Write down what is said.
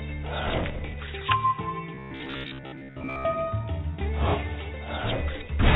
(no speech)